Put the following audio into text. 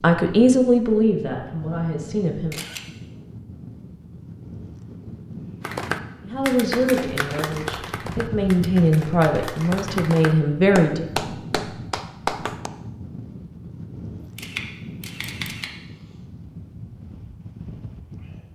I could easily believe that from what I had seen of him. How reserved and leverage, if maintained in private, must have made him very different.